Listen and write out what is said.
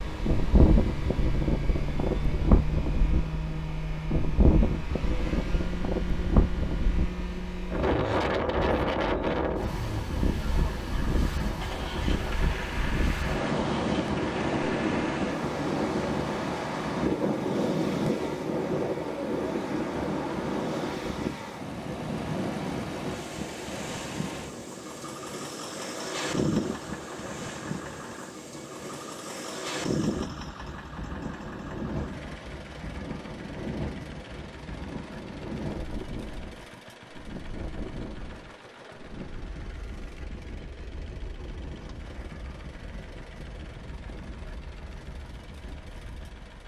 (no speech)